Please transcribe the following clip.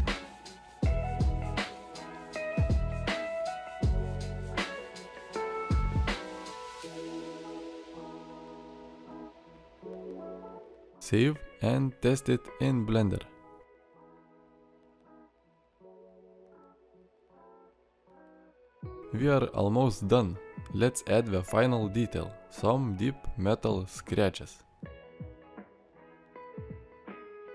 Save and test it in Blender. We are almost done. Let's add the final detail, some deep metal scratches.